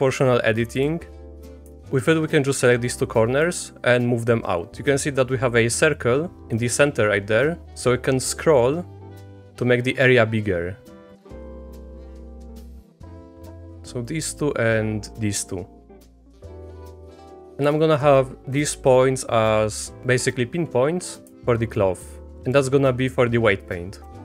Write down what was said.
proportional editing. With it we can just select these two corners and move them out. You can see that we have a circle in the center right there, so we can scroll to make the area bigger. So these two and these two. And I'm gonna have these points as basically pinpoints for the cloth. And that's gonna be for the weight paint.